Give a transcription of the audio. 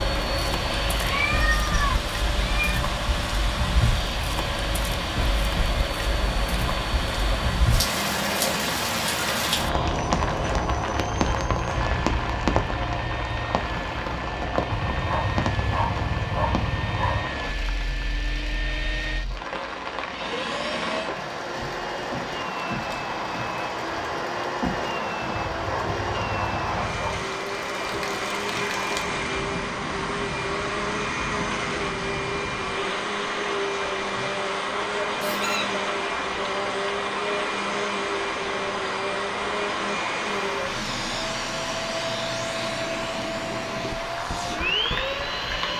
(no speech)